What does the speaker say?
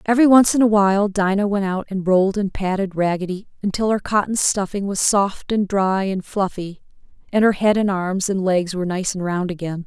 Every once in a while, Dinah went out and rolled and patted Raggedy until her cotton stuffing was soft and dry and fluffy, and her head and arms and legs were nice and round again.